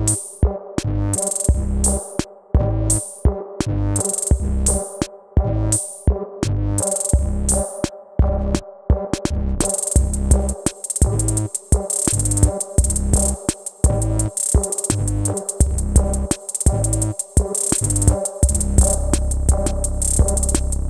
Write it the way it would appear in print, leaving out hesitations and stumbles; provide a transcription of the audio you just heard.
(no speech)